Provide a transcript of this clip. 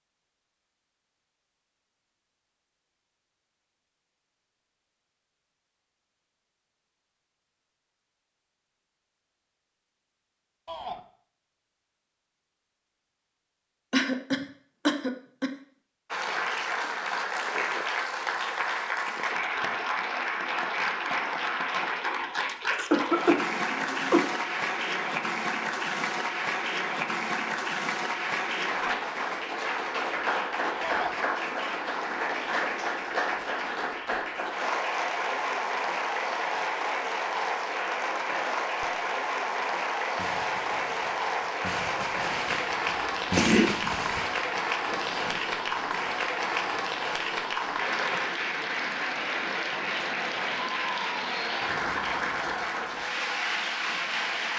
(no speech)